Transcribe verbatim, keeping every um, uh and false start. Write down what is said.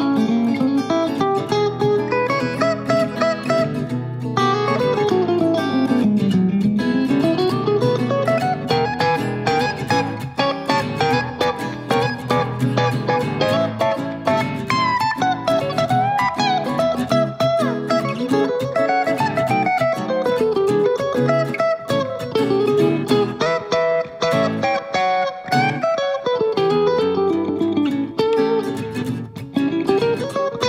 (no speech)